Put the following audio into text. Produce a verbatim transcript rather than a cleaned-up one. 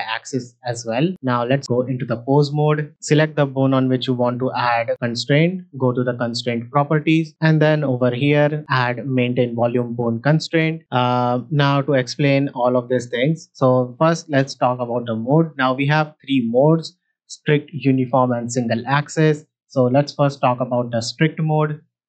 axis as well. Now let's go into the pose mode. Select the bone on which you want to add constraint. Go to the constraint properties and then over here add maintain volume bone constraint. Uh, now to explain all of these things. So first let's talk about the mode. Now we have three modes: strict, uniform and single axis. So let's first talk about the strict mode.